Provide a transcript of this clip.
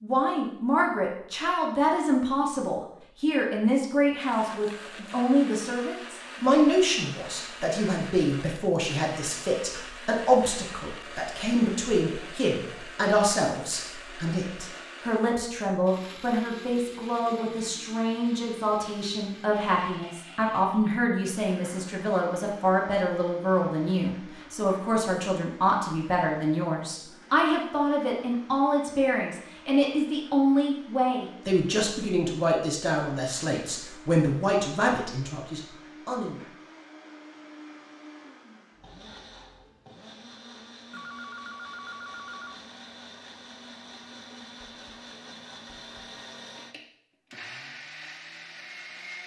Why, Margaret, child, that is impossible. Here, in this great house with only the servants? My notion was that you had been, before she had this fit, an obstacle that came between him and ourselves and it. Her lips trembled, but her face glowed with a strange exaltation of happiness. I've often heard you say Mrs. Travilla was a far better little girl than you, so of course our children ought to be better than yours. I have thought of it in all its bearings, and it is the only way. They were just beginning to write this down on their slates when the White Rabbit interrupted.